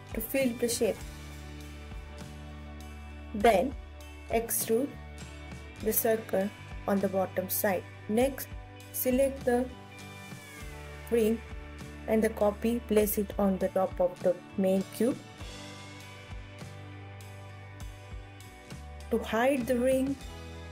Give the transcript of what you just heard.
to fill the shape. Then extrude the circle on the bottom side. Next, select the ring and the copy, place it on the top of the main cube. To hide the ring,